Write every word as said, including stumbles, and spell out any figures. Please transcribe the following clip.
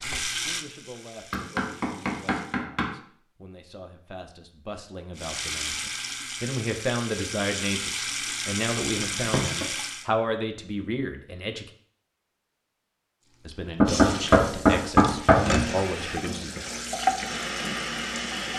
This should go last when they saw Hephaestus bustling about the land. Then we have found the desired natures, and now that we have found them, how are they to be reared and educated? Has been indulged to excess, all which produces them.